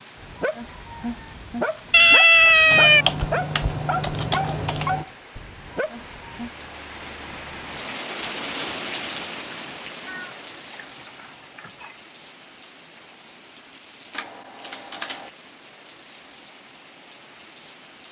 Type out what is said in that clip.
(no speech)